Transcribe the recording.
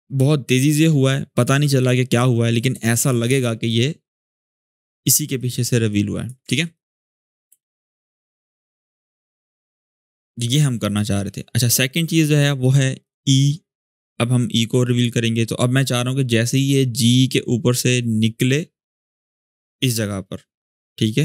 बहुत तेज़ी से हुआ है, पता नहीं चला कि क्या हुआ है, लेकिन ऐसा लगेगा कि ये इसी के पीछे से रिवील हुआ है। ठीक है, ये हम करना चाह रहे थे। अच्छा, सेकंड चीज़ जो है वो है ई। अब हम ई को रिवील करेंगे, तो अब मैं चाह रहा हूँ कि जैसे ही ये जी के ऊपर से निकले इस जगह पर, ठीक है,